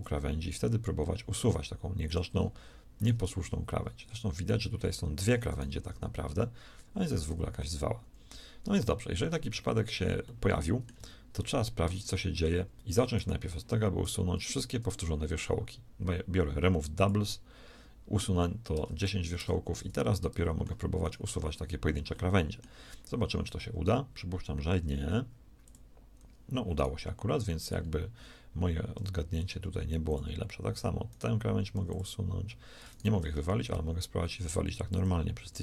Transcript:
krawędzi i wtedy próbować usuwać taką niegrzeczną, nieposłuszną krawędź. Zresztą widać, że tutaj są dwie krawędzie tak naprawdę, a więc jest w ogóle jakaś zwała. No więc dobrze, jeżeli taki przypadek się pojawił, to trzeba sprawdzić, co się dzieje i zacząć najpierw od tego, aby usunąć wszystkie powtórzone wierzchołki. Biorę remove doubles, usunę to 10 wierzchołków i teraz dopiero mogę próbować usuwać takie pojedyncze krawędzie. Zobaczymy, czy to się uda. Przypuszczam, że nie. No udało się akurat, więc jakby moje odgadnięcie tutaj nie było najlepsze. Tak samo tę krawędź mogę usunąć. Nie mogę ich wywalić, ale mogę spróbować ich wywalić tak normalnie przez